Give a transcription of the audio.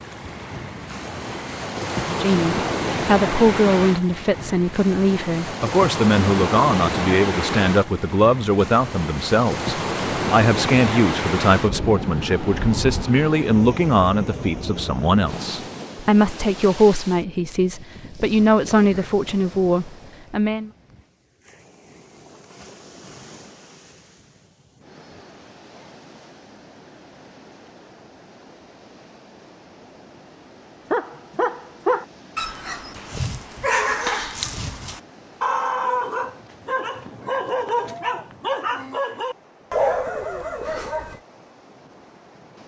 Jamie, how the poor girl went into fits and he couldn't leave her. Of course the men who look on ought to be able to stand up with the gloves or without them themselves. I have scant use for the type of sportsmanship which consists merely in looking on at the feats of someone else. I must take your horse, mate, he says, but you know it's only the fortune of war. A man...